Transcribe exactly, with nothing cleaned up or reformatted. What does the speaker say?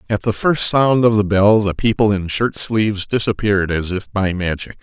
At the first sound of the bell, the people in shirt sleeves disappeared as if by magic.